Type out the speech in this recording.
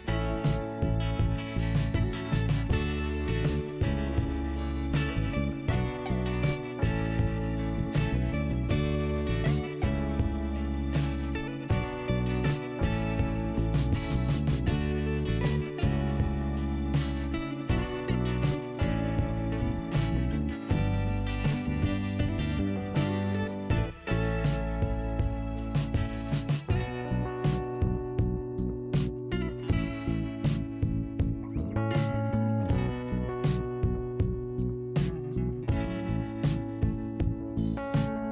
(no speech)